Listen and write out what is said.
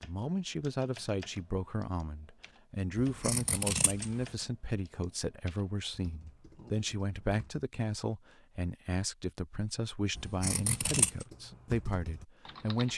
The moment she was out of sight, she broke her almond, and drew from it the most magnificent petticoats that ever were seen. Then she went back to the castle and asked if the princess wished to buy any petticoats. They parted, and when she